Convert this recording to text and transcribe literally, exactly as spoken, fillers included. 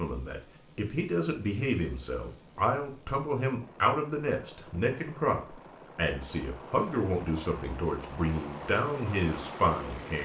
that if he doesn't behave himself I'll tumble him out of the nest, neck and crop, and see if hunger won't do something towards bringing down his fine hen."